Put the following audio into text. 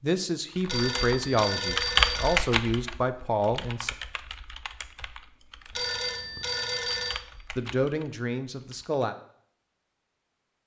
This is Hebrew phraseology, also used by Paul in The Doting Dreams of the Scholastic.